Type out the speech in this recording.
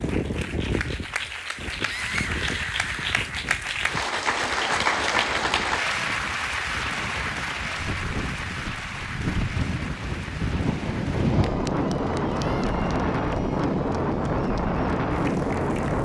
(no speech)